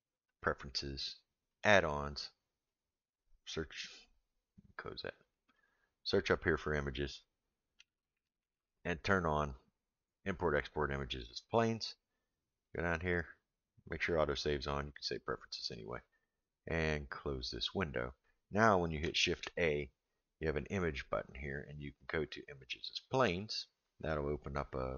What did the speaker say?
preferences, add-ons, search, code's that. Search up here for images, and turn on import export images as planes. Go down here, make sure autosave's on. You can save preferences anyway, and close this window. Now when you hit Shift A, you have an image button here, and you can go to images as planes. That'll open up a